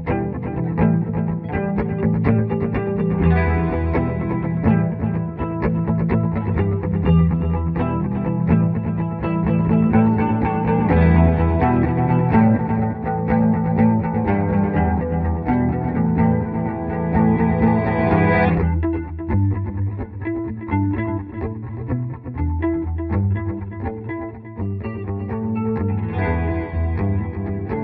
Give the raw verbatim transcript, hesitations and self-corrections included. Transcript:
(no speech)